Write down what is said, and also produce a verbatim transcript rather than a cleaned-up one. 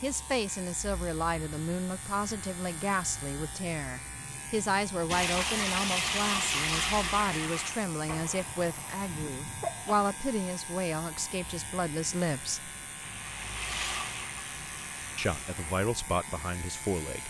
His face in the silvery light of the moon looked positively ghastly with terror. His eyes were wide open and almost glassy, and his whole body was trembling as if with ague, while a piteous wail escaped his bloodless lips. Shot at the vital spot behind his foreleg.